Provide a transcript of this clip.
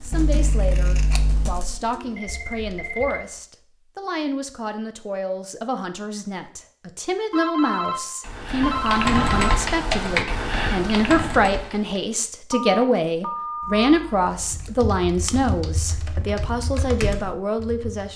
Some days later, while stalking his prey in the forest, the lion was caught in the toils of a hunter's net. A timid little mouse came upon him unexpectedly, and in her fright and haste to get away, ran across the lion's nose. The apostles' idea about worldly possessions